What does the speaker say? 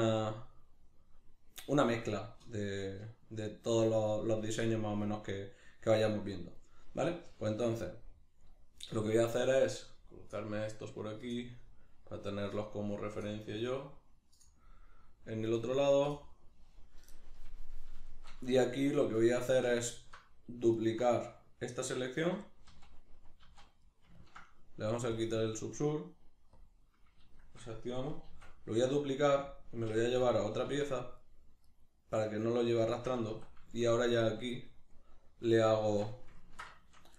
una mezcla de todos los diseños más o menos que vayamos viendo, ¿vale? Pues entonces, lo que voy a hacer es colocarme estos por aquí para tenerlos como referencia yo en el otro lado, y aquí lo que voy a hacer es duplicar esta selección, le vamos a quitar el subsur, desactivamos, lo voy a duplicar y me lo voy a llevar a otra pieza para que no lo lleve arrastrando, y ahora ya aquí le hago